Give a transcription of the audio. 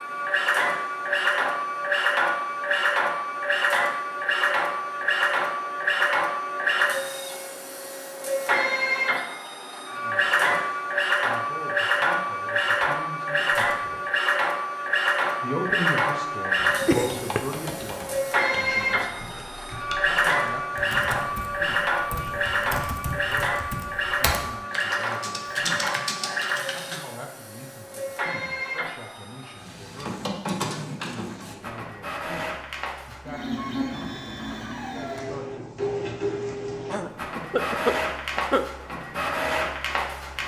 The opening of this door was the 30th law.